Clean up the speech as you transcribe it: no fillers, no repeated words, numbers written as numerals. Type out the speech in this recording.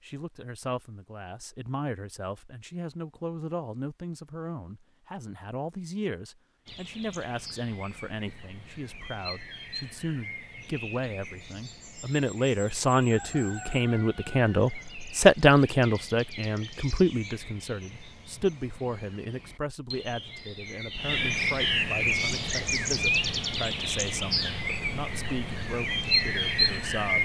She looked at herself in the glass, admired herself, and she has no clothes at all, no things of her own, hasn't had all these years, and she never asks anyone for anything. She is proud. She'd sooner give away everything. A minute later, Sonia, too, came in with the candle, set down the candlestick, and, completely disconcerted, stood before him, inexpressibly agitated and apparently frightened by his unexpected visit, tried to say something, but could not speak and broke into bitter, bitter sobs.